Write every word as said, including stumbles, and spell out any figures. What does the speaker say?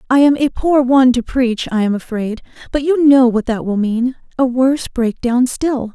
I am a poor one to preach, I am afraid, but you know what that will mean. A worse breakdown still.